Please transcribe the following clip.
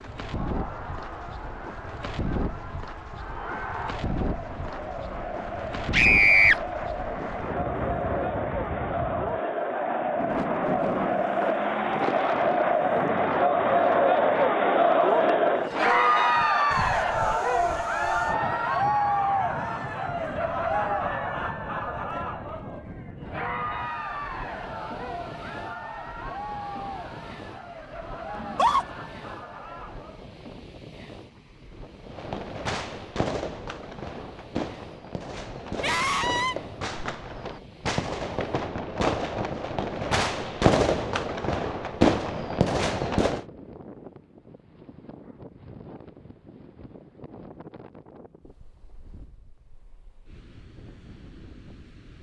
(no speech)